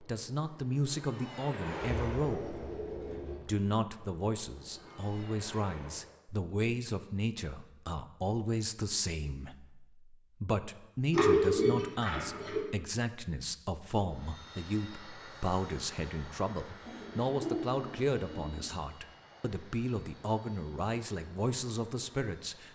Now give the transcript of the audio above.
Does not the music of the organ ever roll? Do not the voices always rise? The ways of nature are always the same. But nature does not ask exactness of form. The youth bowed his head in trouble, nor was the cloud cleared upon his heart. But the peal of the organ arise like voices of the spirits,